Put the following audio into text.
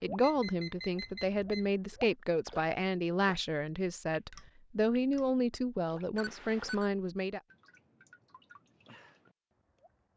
It galled him to think that they had been made the scapegoats by Andy Lasher and his set, though he knew only too well that once Frank's mind was made up.